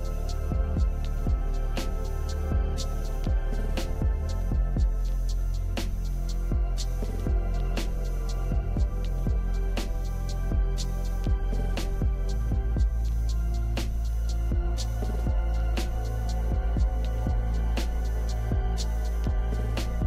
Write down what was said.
(no speech)